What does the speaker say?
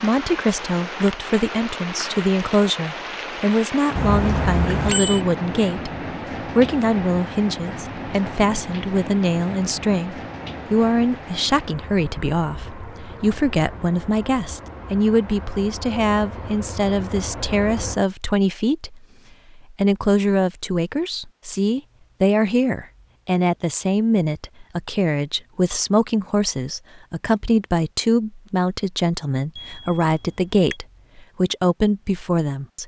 Monte Cristo looked for the entrance to the enclosure and was not long in finding a little wooden gate, working on willow hinges and fastened with a nail and string. "You are in a shocking hurry to be off. You forget one of my guests, and you would be pleased to have, instead of this terrace of 20 feet, an enclosure of 2 acres? See, they are here." And at the same minute a carriage with smoking horses, accompanied by 2 mounted gentlemen, arrived at the gate, which opened before them.